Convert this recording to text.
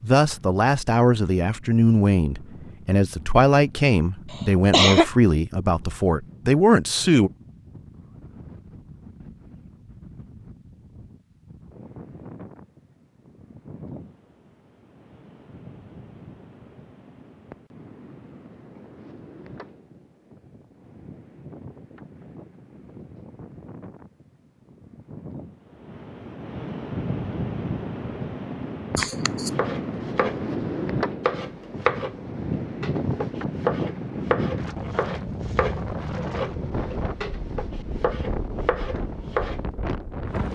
Thus the last hours of the afternoon waned, and as the twilight came, they went more freely about the fort. They weren't Sioux.